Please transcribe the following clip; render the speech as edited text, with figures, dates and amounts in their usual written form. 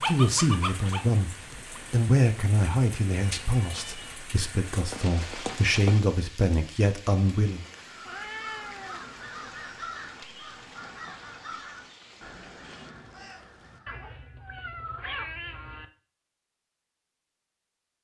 You will see me upon a gun. And where can I hide till the hair's past? Whispered Gaston, ashamed of his panic, yet unwilling.